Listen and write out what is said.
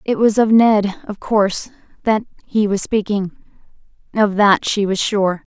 It was of Ned, of course, that he was speaking. Of that she was sure.